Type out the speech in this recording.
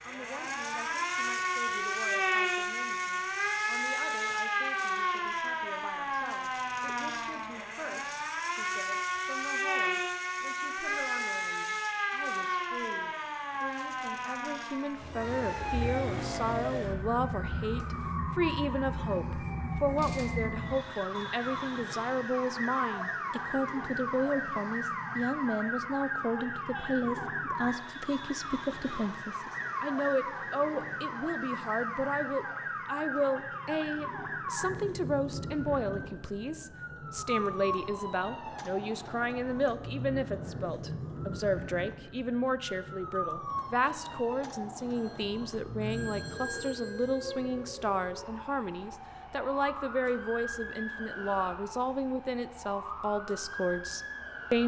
On the one hand, I think she might save you the worry of constant management. On the other, I fancy we should be happier by ourselves. It will suit me first, she said, from the whole, when she put her arm around me. I was free from every human fetter of fear or sorrow or love or hate, free even of hope. For what was there to hope for when everything desirable was mine? According to the royal promise, the young man was now according to the palace and asked to take his pick of the princesses. I know it. Oh, it will be hard, but I will. Something to roast and boil, if you please, stammered Lady Isabel. No use crying in the milk, even if it's spilt, observed Drake, even more cheerfully brutal. Vast chords and singing themes that rang like clusters of little swinging stars and harmonies that were like the very voice of infinite law, resolving within itself all discords.